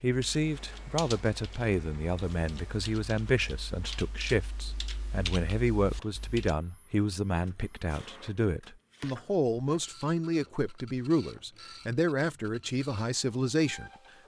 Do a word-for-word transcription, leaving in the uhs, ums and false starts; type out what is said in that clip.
He received rather better pay than the other men because he was ambitious and took shifts, and when heavy work was to be done, he was the man picked out to do it. On the whole, most finely equipped to be rulers, and thereafter achieve a high civilization.